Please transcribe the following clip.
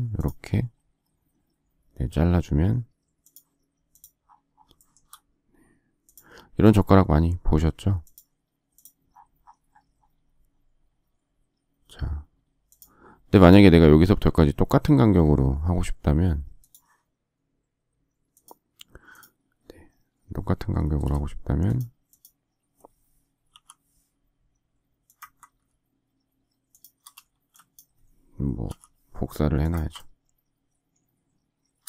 이렇게 잘라주면, 이런 젓가락 많이 보셨죠? 자, 근데 만약에 내가 여기서부터 여기까지 똑같은 간격으로 하고 싶다면, 똑같은 간격으로 하고 싶다면, 뭐 복사를 해놔야죠.